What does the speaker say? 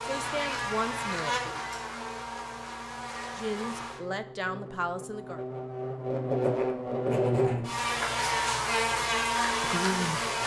They stand once more. Jins let down the palace in the garden.